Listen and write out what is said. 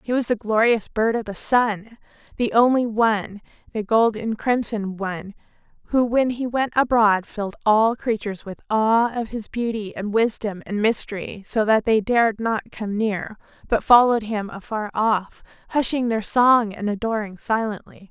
He was the glorious bird of the sun, the only one, the gold and crimson one, who when he went abroad filled all creatures with awe of his beauty and wisdom and mystery, so that they dared not come near, but followed him afar off, hushing their song and adoring silently.